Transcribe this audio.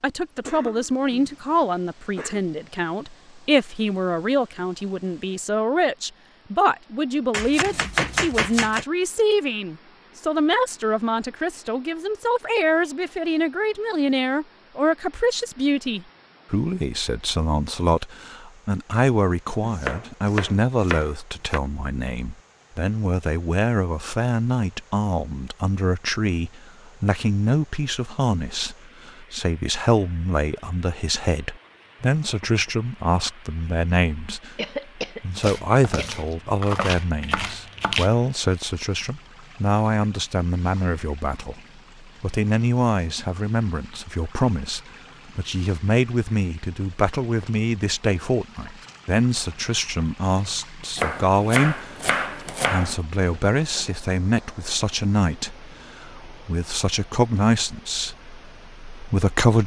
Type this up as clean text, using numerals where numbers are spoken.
I took the trouble this morning to call on the pretended Count. If he were a real Count, he wouldn't be so rich. But, would you believe it? He was not receiving. So the master of Monte Cristo gives himself airs befitting a great millionaire or a capricious beauty. Truly, said Sir Launcelot, an I were required, I was never loath to tell my name. Then were they ware of a fair knight armed under a tree, lacking no piece of harness, save his helm lay under his head. Then Sir Tristram asked them their names, and so either told other their names. Well, said Sir Tristram, now I understand the manner of your battle, but in any wise have remembrance of your promise that ye have made with me to do battle with me this day fortnight. Then Sir Tristram asked Sir Gawaine and Sir Bleoberis if they met with such a knight, with such a cognizance, with a covered